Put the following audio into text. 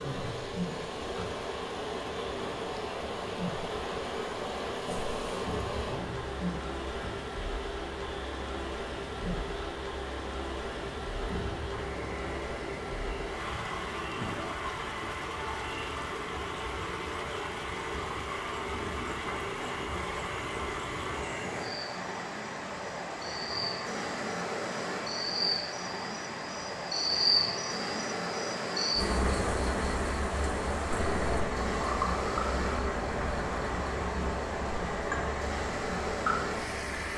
(no speech)